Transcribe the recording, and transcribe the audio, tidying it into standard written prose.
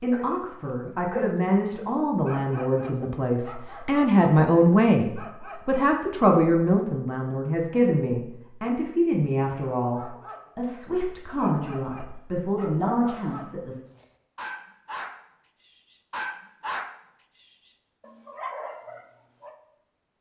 In Oxford, I could have managed all the landlords in the place, and had my own way, with half the trouble your Milton landlord has given me, and defeated me after all. A swift car drew up before the large house at the...